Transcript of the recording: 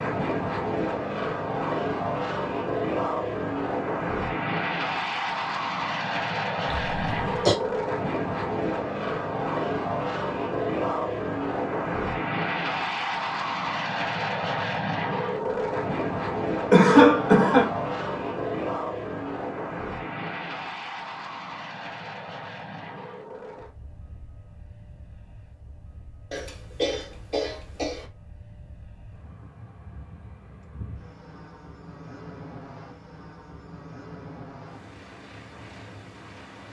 (no speech)